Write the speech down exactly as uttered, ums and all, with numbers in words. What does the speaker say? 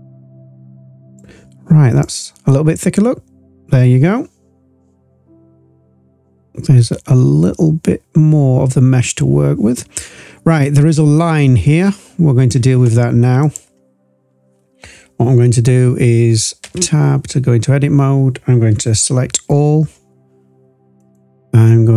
Right, that's a little bit thicker, look. There you go. There's a little bit more of the mesh to work with. Right, there is a line here. We're going to deal with that now. What I'm going to do is tab to go into edit mode. I'm going to select all. I'm going